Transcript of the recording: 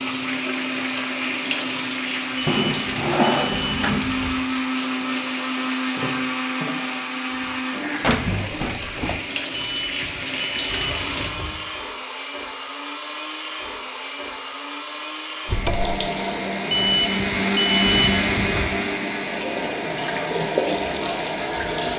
(no speech)